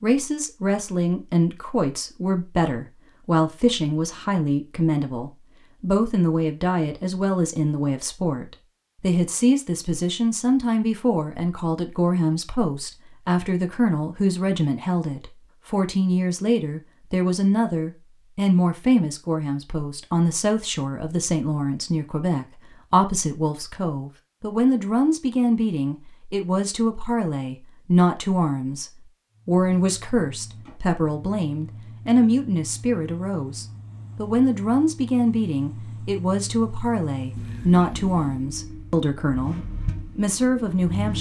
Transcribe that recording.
Races, wrestling, and quoits were better, while fishing was highly commendable, both in the way of diet as well as in the way of sport. They had seized this position some time before and called it Gorham's Post, after the colonel whose regiment held it. 14 years later, there was another and more famous Gorham's Post on the south shore of the St. Lawrence near Quebec, opposite Wolfe's Cove. But when the drums began beating, it was to a parley, not to arms. Warren was cursed, Pepperrell blamed, and a mutinous spirit arose. But when the drums began beating, it was to a parley, not to arms. Elder Colonel Meserve of New Hampshire